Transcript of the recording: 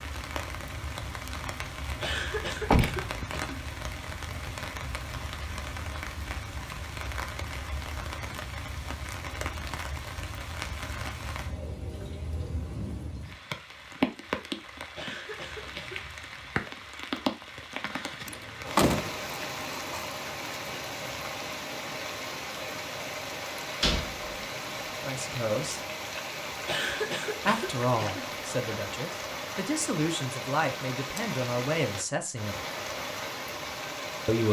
I suppose. After all, said the Duchess, the dissolutions of life may depend on our way of assessing it.